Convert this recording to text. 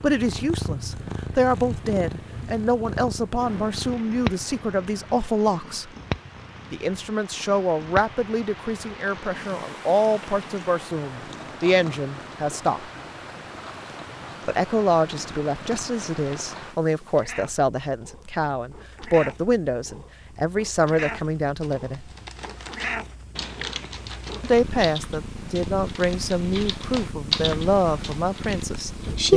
But it is useless. They are both dead, and no one else upon Barsoom knew the secret of these awful locks. The instruments show a rapidly decreasing air pressure on all parts of Barsoom. The engine has stopped. But Echo Lodge is to be left just as it is, only of course they'll sell the hens and cow and board up the windows, and every summer they're coming down to live in it. The day passed that did not bring some new proof of their love for my princess.